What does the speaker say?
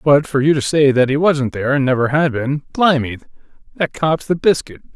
But for you to say that he wasn't there and never had been, blimey, that cop's the biscuit.